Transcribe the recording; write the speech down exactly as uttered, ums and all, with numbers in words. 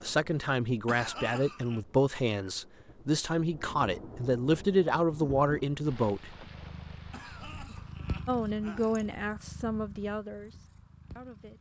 A second time he grasped at it, and with both hands. This time he caught it, and then lifted it out of the water into the boat. Oh, and then go and ask some of the others out of it.